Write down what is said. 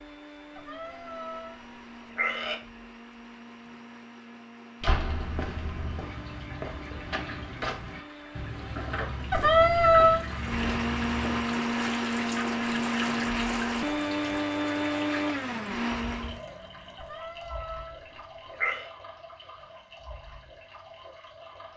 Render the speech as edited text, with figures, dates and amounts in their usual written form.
(no speech)